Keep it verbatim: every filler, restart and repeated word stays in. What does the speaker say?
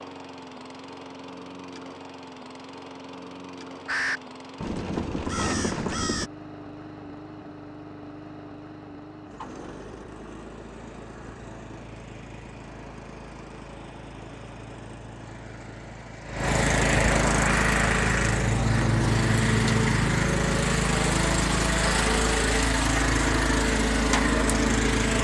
(no speech)